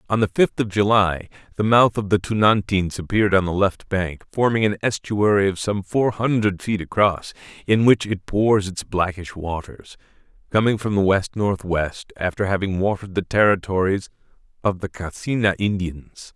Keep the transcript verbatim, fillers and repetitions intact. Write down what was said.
On the fifth of July, the mouth of the Tunantins appeared on the left bank, forming an estuary of some four hundred feet across, in which it pours its blackish waters. Coming from the west-northwest, after having watered the territories of the Casina Indians,